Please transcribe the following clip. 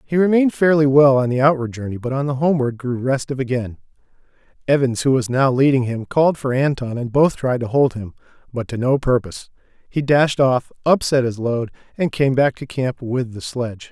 He remained fairly well on the outward journey, but on the homeward grew restive again. Evans, who was now leading him, called for Anton, and both tried to hold him, but to no purpose. He dashed off, upset his load, and came back to camp with the sledge.